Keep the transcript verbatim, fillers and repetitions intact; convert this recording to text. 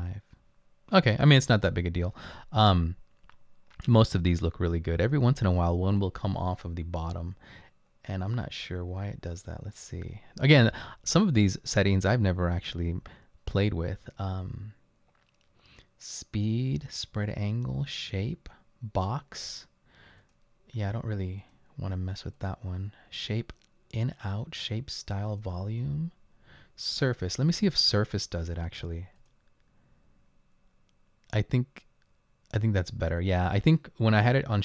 Okay, I mean, it's not that big a deal. Um, most of these look really good. Every once in a while, one will come off of the bottom, and I'm not sure why it does that. Let's see. Again, some of these settings I've never actually played with. Um, speed, spread angle, shape, box. Yeah, I don't really want to mess with that one. Shape in, out, shape, style, volume, surface. Let me see if surface does it actually. I think I think that's better. Yeah, I think when I had it on